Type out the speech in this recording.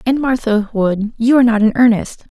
And Martha would, "You are not in earnest."